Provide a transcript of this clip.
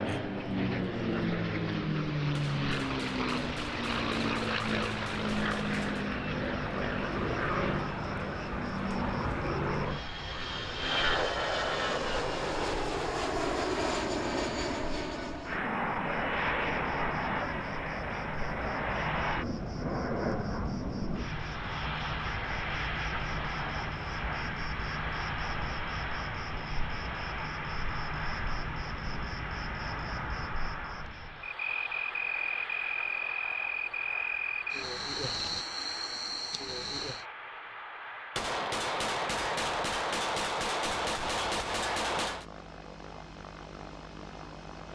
(no speech)